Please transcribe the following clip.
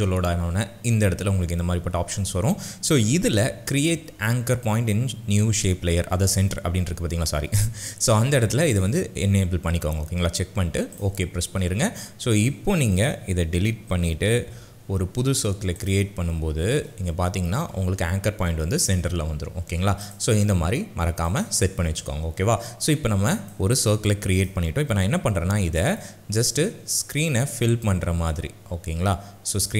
Load ஆனோன்னே இந்த இடத்துல உங்களுக்கு இந்த மாதிரிப்பட்ட ஆப்ஷன்ஸ் வரும். ஸோ இதில் create anchor point in new shape layer அதை சென்டர் அப்படின்னு இருக்குது பார்த்தீங்களா, சாரி. ஸோ அந்த இடத்துல இது வந்து எனேபிள் பண்ணிக்கோங்க. ஓகேங்களா, செக் பண்ணிட்டு ஓகே ப்ரெஸ் பண்ணிடுங்க. ஸோ இப்போ நீங்கள் இதை டெலீட் பண்ணிவிட்டு ஒரு புது சர்க்கிளை க்ரியேட் பண்ணும்போது நீங்கள் பார்த்தீங்கன்னா உங்களுக்கு ஆங்கர் பாயிண்ட் வந்து சென்டரில் வந்துடும். ஓகேங்களா, ஸோ இந்த மாதிரி மறக்காமல் செட் பண்ணி வச்சுக்கோங்க. ஓகேவா, ஸோ இப்போ நம்ம ஒரு சர்க்கிளை க்ரியேட் பண்ணிட்டோம். இப்போ நான் என்ன பண்ணுறேன்னா இதை ஜஸ்ட்டு ஸ்க்ரீனை ஃபில் பண்ணுற மாதிரி. ஓகேங்களா, ஸோ